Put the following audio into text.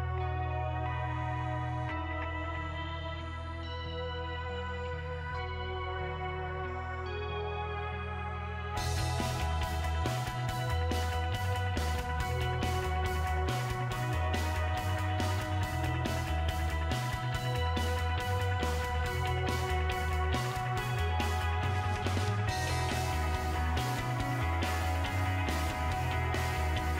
(no speech)